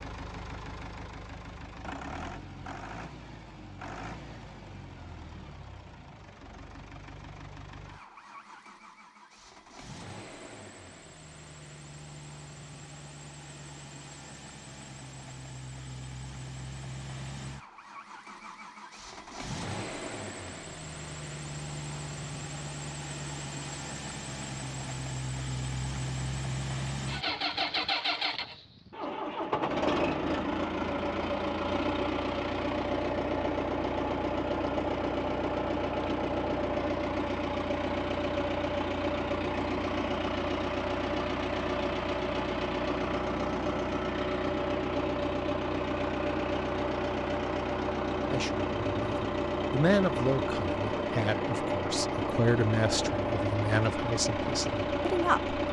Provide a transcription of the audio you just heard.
The man of low cunning had, of course, acquired a mastery over the man of high simplicity. Putting up